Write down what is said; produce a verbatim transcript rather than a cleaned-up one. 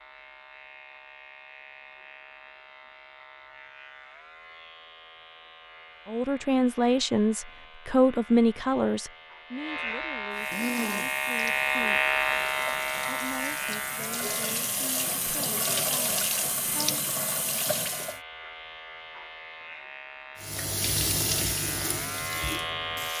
Older translations, coat of many colors, means literally paint. At most, it's very, very